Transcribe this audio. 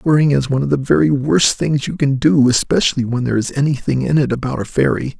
Worrying is one of the very worst things you can do, especially when there is anything in it about a fairy.